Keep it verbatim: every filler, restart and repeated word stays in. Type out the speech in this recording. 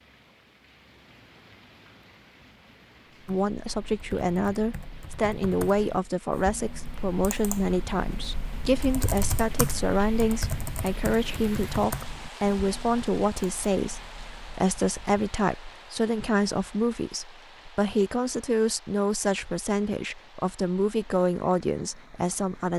one subject to another, stand in the way of the thoracic's promotion many times. Give him the aesthetic surroundings, encourage him to talk, and respond to what he says, as does every type, certain kinds of movies. But he constitutes no such percentage of the movie-going audience as some other